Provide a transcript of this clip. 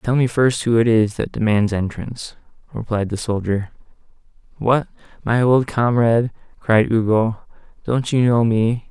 "Tell me first who it is that demands entrance," replied the soldier. "What, my old comrade," cried Ugo, "don't you know me?